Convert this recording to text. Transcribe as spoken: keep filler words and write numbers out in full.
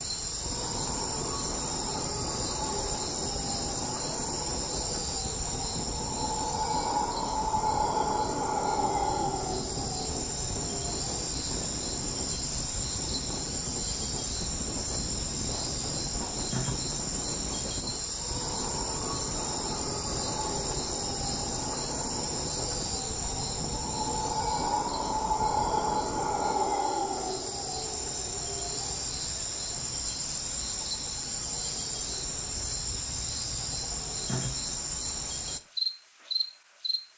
(no speech)